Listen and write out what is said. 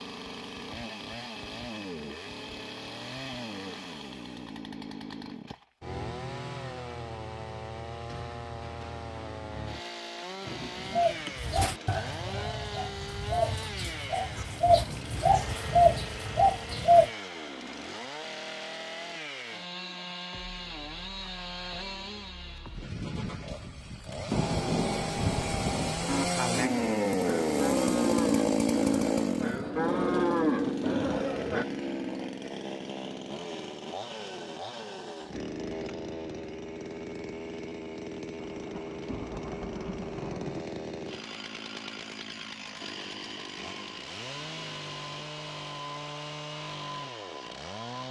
(no speech)